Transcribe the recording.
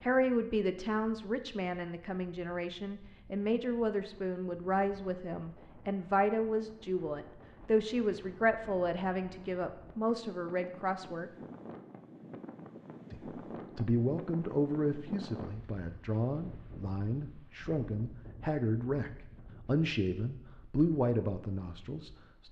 Harry would be the town's rich man in the coming generation, and Major Witherspoon would rise with him, and Vida was jubilant, though she was regretful at having to give up most of her Red Cross work. To be welcomed over effusively by a drawn, lined, shrunken, haggard wreck, unshaven, blue-white about the nostrils,